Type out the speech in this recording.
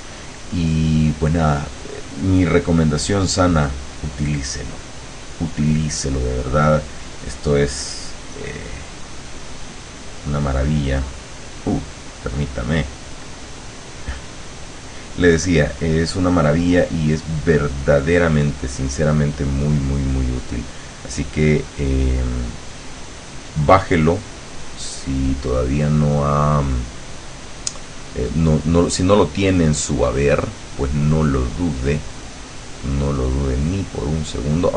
Y pues nada, mi recomendación sana, utilícelo de verdad. Esto es una maravilla. Permítame. Le decía, es una maravilla y es verdaderamente, sinceramente muy útil. Así que bájelo si todavía si no lo tiene en su haber, pues no lo dude ni por un segundo.